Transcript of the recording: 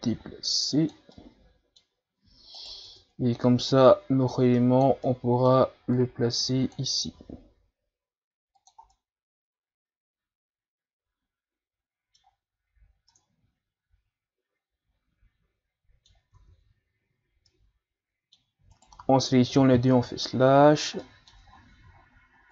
déplacer. Et comme ça, notre élément, on pourra le placer ici. On sélectionne les deux, on fait slash.